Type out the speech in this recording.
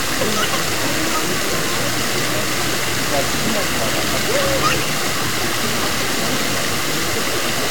(no speech)